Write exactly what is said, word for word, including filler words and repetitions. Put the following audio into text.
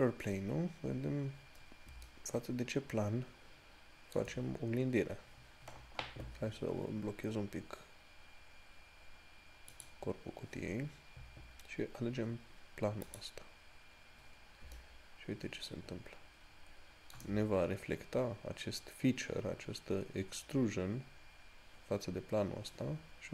airplane, nu? Vedem față de ce plan facem oglindirea. Hai să blochez un pic corpul cutiei și alegem planul ăsta. Și uite ce se întâmplă. Ne va reflecta acest feature, această extrusion față de planul ăsta și